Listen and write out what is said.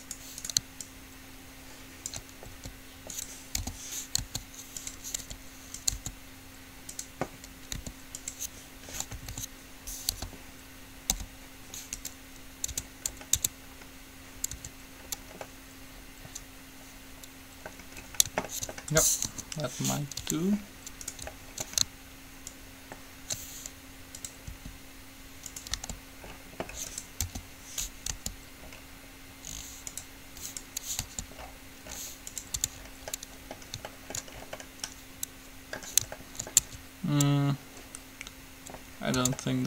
Yep, that might do. I don't think